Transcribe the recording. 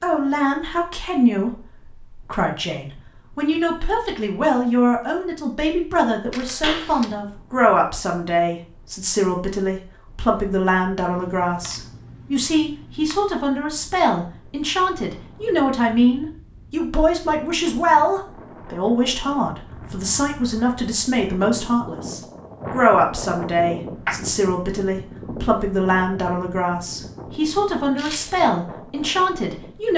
"Oh, Lamb, how can you?" cried Jane, "when you know perfectly well you are our own little baby brother that we're so fond of." "Grow up some day," said Cyril bitterly, plumping the lamb down on the grass. "You see, he's sort of under a spell enchanted, you know what I mean." "You boys might wish as well." They all wished hard, for the sight was enough to dismay the most heartless. "Grow up some day," said Cyril bitterly, plumping the lamb down on the grass. "He's sort of under a spell enchanted, you know